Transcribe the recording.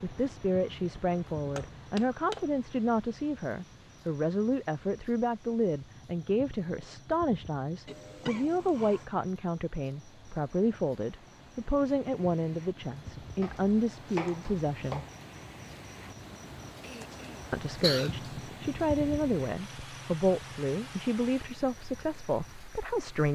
With this spirit she sprang forward, and her confidence did not deceive her. Her resolute effort threw back the lid, and gave to her astonished eyes the view of a white cotton counterpane, properly folded, reposing at one end of the chest, in undisputed possession. Not discouraged, she tried it another way. A bolt flew, and she believed herself successful. But how strange!